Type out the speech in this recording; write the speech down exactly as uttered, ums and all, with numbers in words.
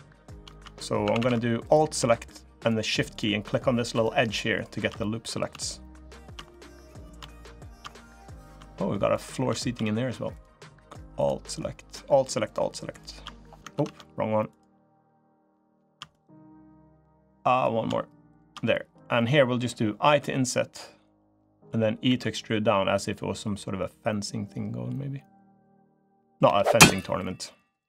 So I'm going to do Alt select and the Shift key and click on this little edge here to get the loop selects. Oh, we've got a floor seating in there as well. Alt select, Alt select, Alt select. Oh, wrong one. Ah, one more. There. And here we'll just do I to inset and then E to extrude down as if it was some sort of a fencing thing going maybe. Not a fencing tournament.